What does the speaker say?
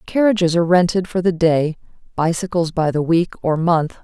Carriages are rented for the day, bicycles by the week or month,